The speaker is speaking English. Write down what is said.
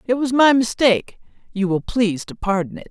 It was my mistake. You will please to pardon it.